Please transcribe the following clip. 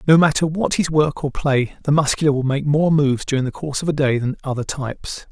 No matter what his work or play, the muscular will make more moves during the course of a day than other types.